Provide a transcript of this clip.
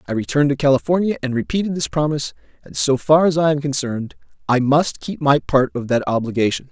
I returned to California and repeated this promise, and so far as I am concerned, I must keep my part of that obligation.